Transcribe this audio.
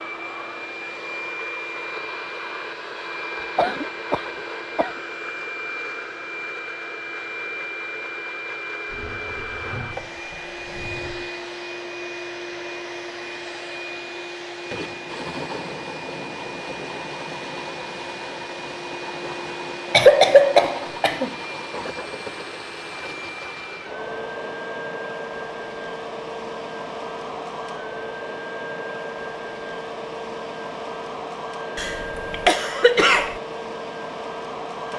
(no speech)